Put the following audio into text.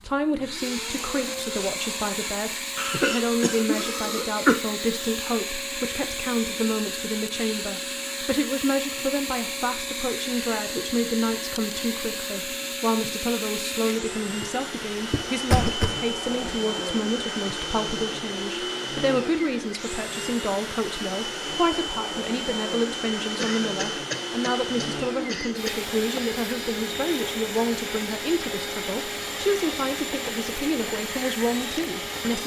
Time would have seemed to creep to the watchers by the bed, if it had only been measured by the doubtful, distant hope which kept count of the moments within the chamber. But it was measured for them by a fast approaching dread which made the nights come too quickly. While Mr. Tulliver was slowly becoming himself again, his lot was hastening towards its moment of most palpable change. But there were good reasons for purchasing Dorlcote Mill, quite apart from any benevolent vengeance on the miller, and now that Mrs. Tulliver had come to the conclusion that her husband was very much in the wrong to bring her into this trouble, she was inclined to think that his opinion of Waker was wrong too.